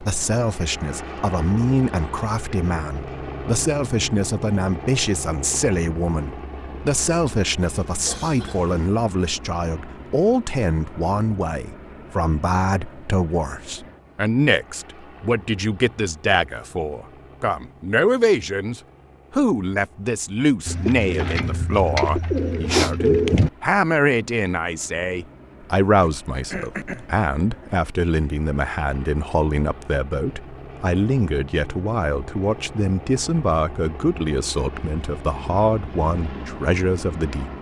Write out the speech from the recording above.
the selfishness of a mean and crafty man, the selfishness of an ambitious and silly woman, the selfishness of a spiteful and loveless child, all tend one way, from bad to worse. And next, what did you get this dagger for? Come, no evasions. Who left this loose nail in the floor? He shouted. Hammer it in, I say. I roused myself, and, after lending them a hand in hauling up their boat, I lingered yet a while to watch them disembark a goodly assortment of the hard-won treasures of the deep.